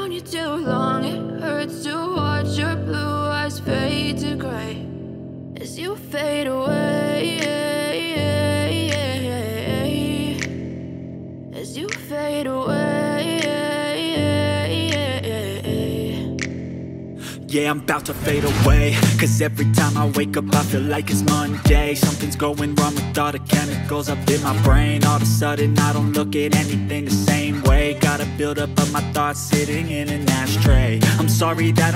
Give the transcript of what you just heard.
You too long, it hurts to watch your blue eyes fade to gray as you fade away, as you fade away. Yeah, I'm about to fade away, cause every time I wake up I feel like it's Monday. Something's going wrong with all the chemicals up in my brain. All of a sudden I don't look at anything the same way. Gotta build up of my thoughts sitting in an ashtray. I'm sorry that